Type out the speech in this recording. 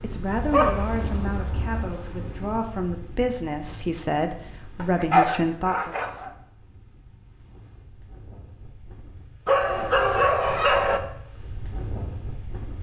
It's rather a large amount of capital to withdraw from the business, he said, rubbing his chin thoughtfully.